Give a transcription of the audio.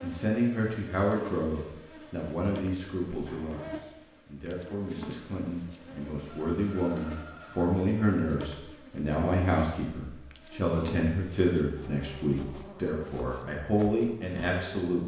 and sending her to Howard Grove, not one of these scruples arose, and therefore Mrs. Clinton, a most worthy woman, formerly her nurse, and now my housekeeper, shall attend her thither next week. Therefore I wholly and absolutely